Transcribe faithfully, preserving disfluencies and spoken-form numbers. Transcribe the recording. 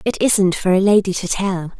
It isn't for a lady to tell.